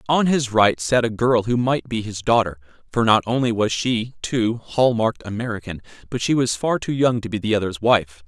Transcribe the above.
On his right sat a girl who might be his daughter, for not only was she, too, hall-marked American, but she was far too young to be the other's wife.